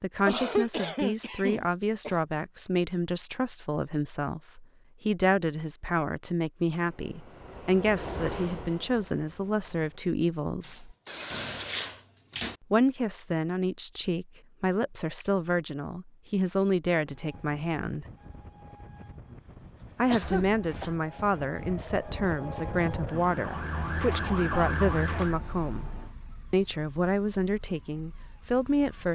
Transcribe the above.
The consciousness of these 3 obvious drawbacks made him distrustful of himself. He doubted his power to make me happy, and guessed that he had been chosen as the lesser of 2 evils. 1 kiss, then, on each cheek. My lips are still virginal. He has only dared to take my hand. I have demanded from my father, in set terms, a grant of water, which can be brought thither from Mâcombe. The nature of what I was undertaking filled me at first